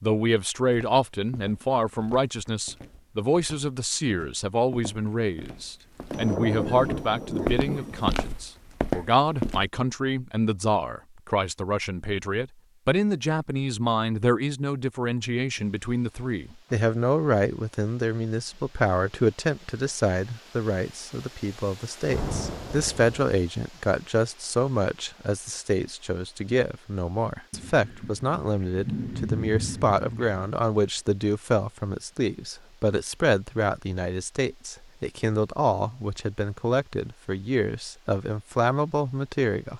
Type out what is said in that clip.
Though we have strayed often and far from righteousness, the voices of the seers have always been raised, and we have harked back to the bidding of conscience. For God, my country, and the Tsar, cries the Russian patriot. But in the Japanese mind there is no differentiation between the three. They have no right within their municipal power to attempt to decide the rights of the people of the states. This federal agent got just so much as the states chose to give, no more. Its effect was not limited to the mere spot of ground on which the dew fell from its leaves, but it spread throughout the United States. It kindled all which had been collected for years of inflammable material.